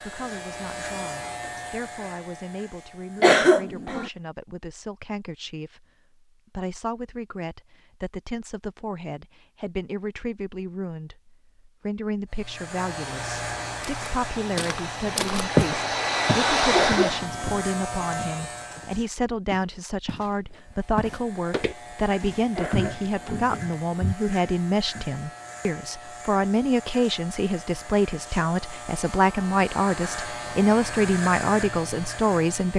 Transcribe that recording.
The color was not dry, therefore I was enabled to remove the greater portion of it with a silk handkerchief, but I saw with regret that the tints of the forehead had been irretrievably ruined, rendering the picture valueless. Dick's popularity steadily increased, lucrative commissions poured in upon him, and he settled down to such hard, methodical work that I began to think he had forgotten the woman who had enmeshed him. For on many occasions he has displayed his talent as a black and white artist in illustrating my articles and stories in